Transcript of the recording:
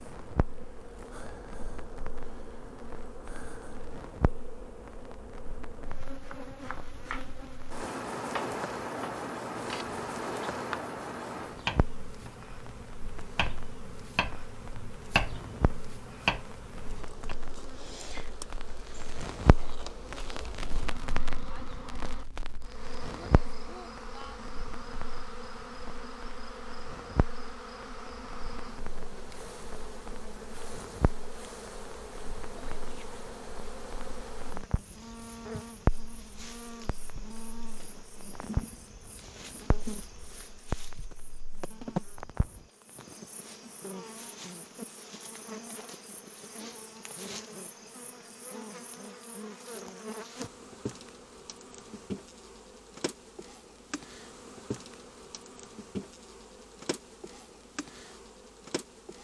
(no speech)